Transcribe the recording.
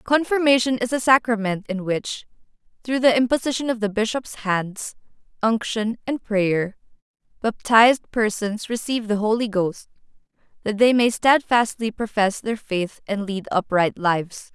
Confirmation is a sacrament in which, through the imposition of the bishop's hands, unction, and prayer, baptized persons receive the Holy Ghost, that they may steadfastly profess their faith and lead upright lives.